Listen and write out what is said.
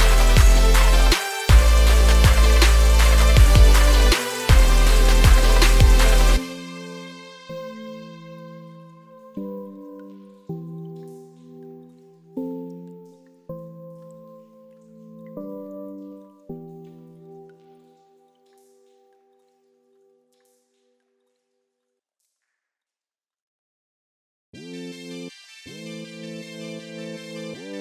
(no speech)